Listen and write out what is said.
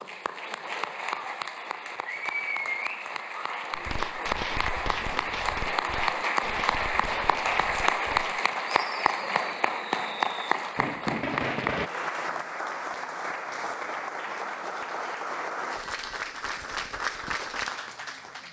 (no speech)